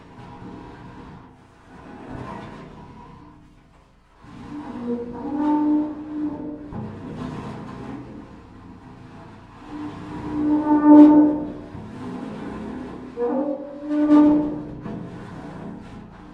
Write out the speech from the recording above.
(no speech)